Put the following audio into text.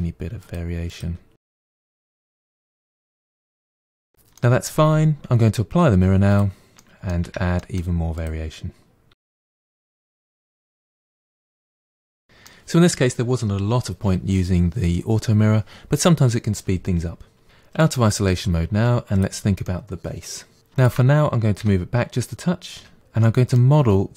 Any bit of variation. Now that's fine. I'm going to apply the mirror now and add even more variation. So in this case there wasn't a lot of point using the auto mirror, but sometimes it can speed things up. Out of isolation mode now, and let's think about the base. Now for now I'm going to move it back just a touch, and I'm going to model